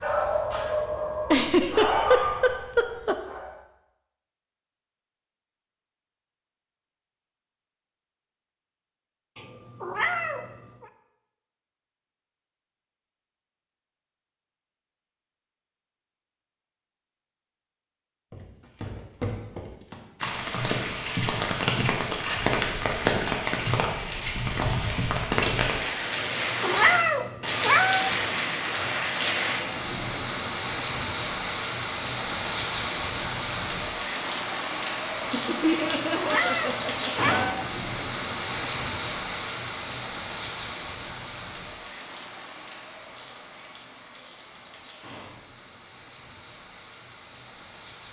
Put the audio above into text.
(no speech)